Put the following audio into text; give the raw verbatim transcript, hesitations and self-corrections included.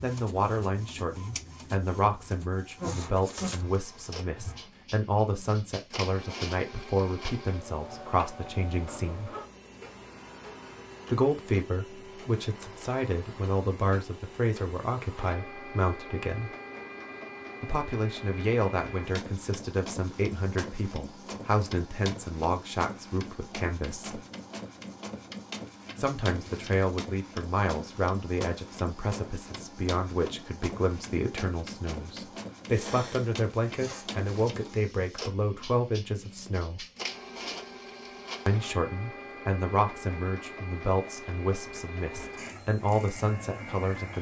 Then the water line shortened, and the rocks emerged from the belts and wisps of mist, and all the sunset colors of the night before repeat themselves across the changing scene. The gold fever, which had subsided when all the bars of the Fraser were occupied, mounted again. The population of Yale that winter consisted of some eight hundred people, housed in tents and log shacks roofed with canvas. Sometimes the trail would lead for miles round the edge of some precipices beyond which could be glimpsed the eternal snows. They slept under their blankets and awoke at daybreak below twelve inches of snow. The line shortened, and the rocks emerged from the belts and wisps of mist, and all the sunset colors of the